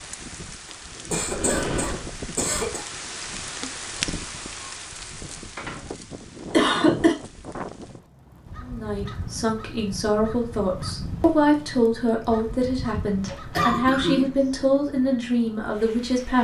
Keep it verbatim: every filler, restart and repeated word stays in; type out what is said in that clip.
Night sunk in sorrowful thoughts. Her wife told her all that had happened, and how she had been told in a dream of the witch's power